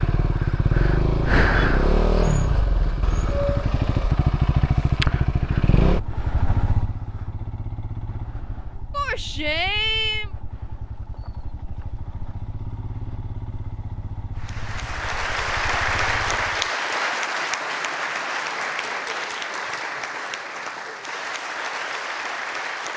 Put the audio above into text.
For shame!